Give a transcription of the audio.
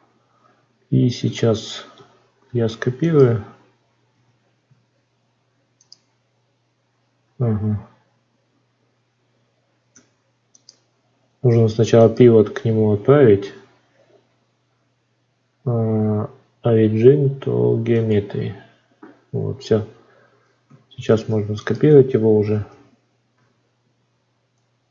И сейчас я скопирую. Нужно сначала pivot к нему отправить. Origin to geometry. Вот, все. Сейчас можно скопировать его уже.